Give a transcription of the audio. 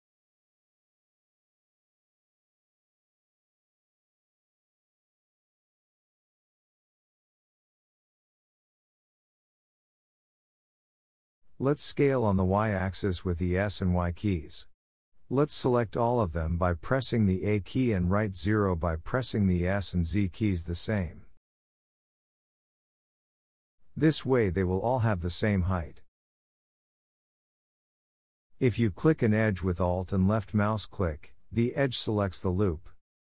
Let's scale on the Y-axis with the S and Y keys. Let's select all of them by pressing the A key and write 0 by pressing the S and Z keys the same. This way they will all have the same height. If you click an edge with Alt and left mouse click, the edge selects the loop.